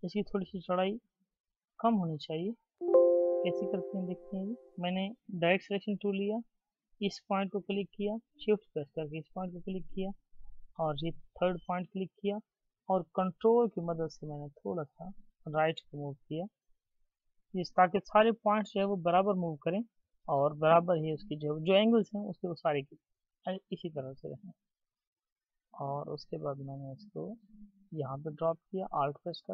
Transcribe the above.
इसकी थोड़ी सी चौड़ाई कम होनी चाहिए। कैसे करते हैं देखते हैं। मैंने डायरेक्ट सिलेक्शन टूल लिया, इस पॉइंट को क्लिक किया, शिफ्ट प्रेस करके इस पॉइंट को क्लिक किया और ये थर्ड पॉइंट क्लिक किया और कंट्रोल की मदद से मैंने थोड़ा सा राइट को मूव किया, जिस ताकि सारे पॉइंट्स जो है वो बराबर मूव करें और बराबर ही उसकी जो एंगल्स हैं उसके वो सारे इसी तरह से रहें। और उसके बाद मैंने इसको यहाँ पे ड्रॉप किया, आल्ट प्रेस कर